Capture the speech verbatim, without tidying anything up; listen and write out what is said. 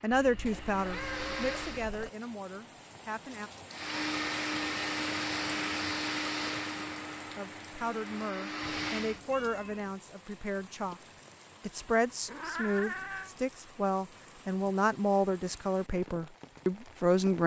and other tooth powder. Mix together in a mortar half an ounce of powdered myrrh and a quarter of an ounce of prepared chalk. It spreads smooth, sticks well, and will not mold or discolor paper. Frozen